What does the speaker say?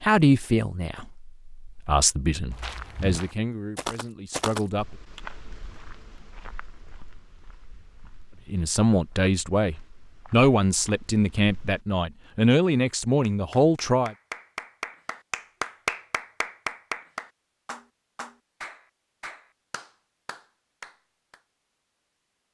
How do you feel now? Asked the bittern, as the kangaroo presently struggled up in a somewhat dazed way. No one slept in the camp that night, and early next morning the whole tribe